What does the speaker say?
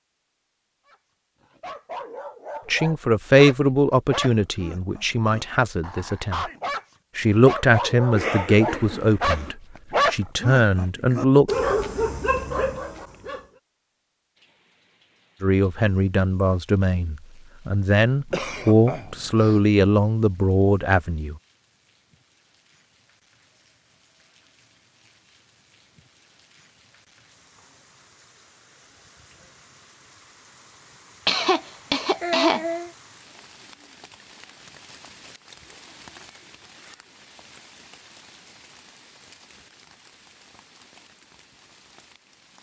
Watching for a favourable opportunity in which she might hazard this attempt. She looked at him as the gate was opened. She turned and looked of Henry Dunbar's domain, and then walked slowly along the broad avenue.